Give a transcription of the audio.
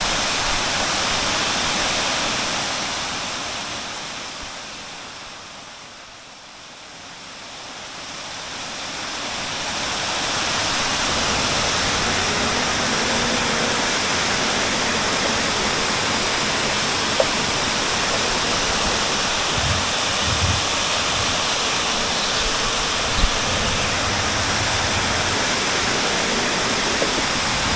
(no speech)